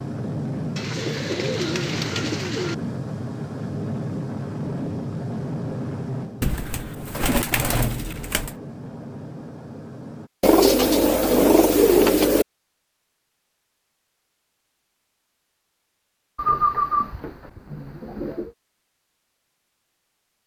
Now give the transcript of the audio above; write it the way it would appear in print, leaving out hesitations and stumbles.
(no speech)